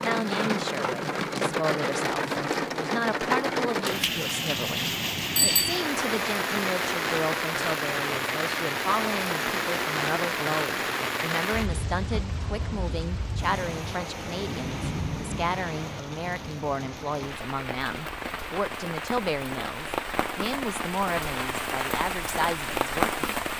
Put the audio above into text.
found Amy Sherwood, scolded herself. Not a particle of use to her sniveling. It seemed to the gently nurtured girl from Tilbury as though she had fallen in with people from another globe, remembering the stunted, quick-moving, chattering French Canadians, the scattering of American-born employees among them, who worked in the Tilbury mills. Nan was the more amazed by the average size of these workmen,